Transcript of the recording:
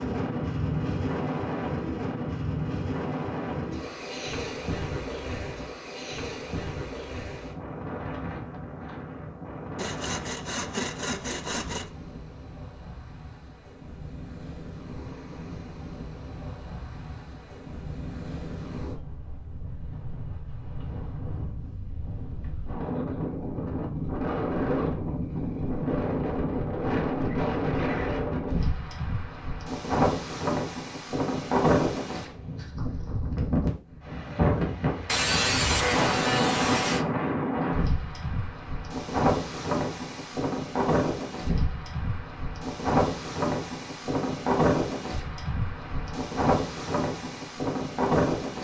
(no speech)